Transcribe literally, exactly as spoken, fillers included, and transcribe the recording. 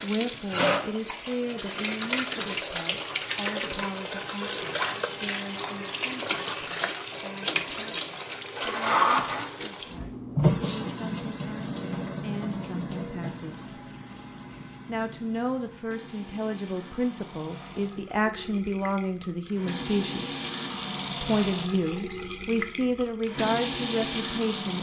Wherefore it is clear that in the new civic part all the powers are constant, whereas in the pre-civic part all are passive. But in the pre-passive part it is something active and something passive. Now to know the first intelligible principles is the action belonging to the human species. Point of view, we see that a regard to reputation